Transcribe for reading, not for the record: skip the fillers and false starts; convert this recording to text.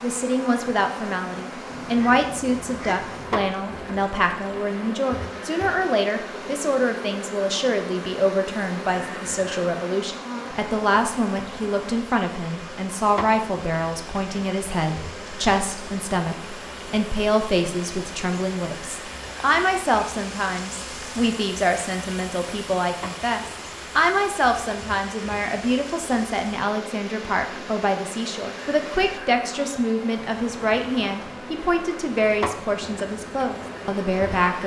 The sitting was without formality, and white suits of duck, flannel, and alpaca were in the majority. Sooner or later, this order of things will assuredly be overturned by the social revolution. At the last moment, he looked in front of him and saw rifle barrels pointing at his head, chest, and stomach, and pale faces with trembling lips. I myself sometimes, we thieves are sentimental people, I confess, I myself sometimes admire a beautiful sunset in Alexandra Park or by the seashore. With a quick, dexterous movement of his right hand, he pointed to various portions of his clothes, on the bare back